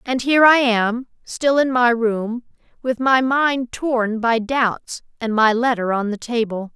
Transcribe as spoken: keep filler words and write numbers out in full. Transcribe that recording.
And here I am, still in my room, with my mind torn by doubts and my letter on the table.